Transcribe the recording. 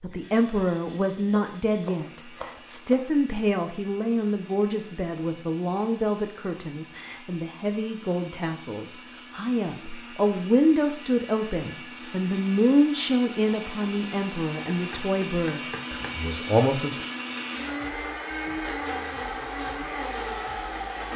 But the emperor was not dead yet. Stiff and pale he lay on the gorgeous bed with the long velvet curtains and the heavy gold tassels. High up a window stood open, and the moon shone in upon the emperor and the toy bird. It was almost as